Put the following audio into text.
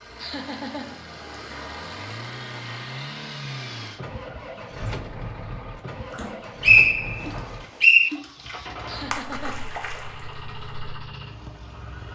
(no speech)